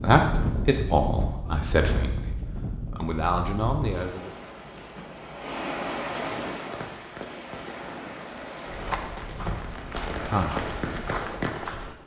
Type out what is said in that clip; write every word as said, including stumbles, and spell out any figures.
That is all, I said faintly, and with Algernon the oval... Ah.